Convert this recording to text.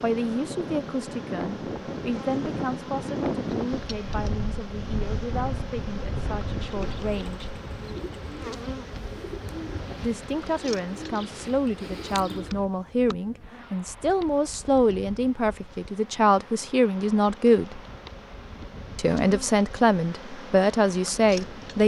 By the use of the acoustic gun, it then becomes possible to communicate by means of the ear without speaking at such a short range. Distinct utterance comes slowly to the child with normal hearing, and still more slowly and imperfectly to the child whose hearing is not good. End of St. Clement, but, as you say, they